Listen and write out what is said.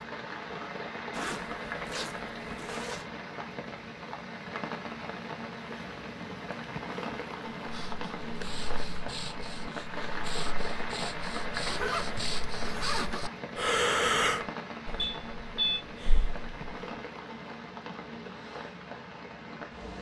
(no speech)